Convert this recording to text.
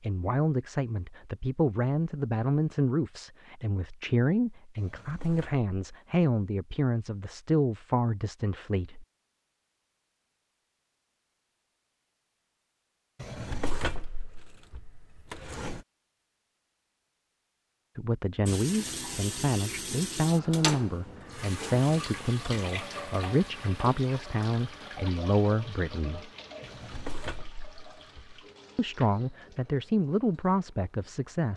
In wild excitement, the people ran to the battlements and roofs, and with cheering and clapping of hands hailed the appearance of the still far distant fleet. With the Genoese and Spanish 8,000 in number, and sailed to Quimperle, a rich and populous town in Lower Britain. So strong that there seemed little prospect of success.